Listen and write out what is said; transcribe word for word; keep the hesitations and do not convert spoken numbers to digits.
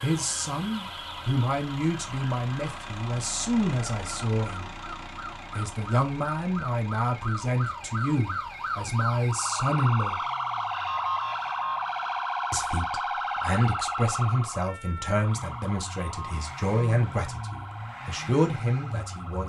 His son, whom I knew to be my nephew as soon as I saw him, is the young man I now present to you as my son-in-law. His feet, and expressing himself in terms that demonstrated his joy and gratitude, assured him that he was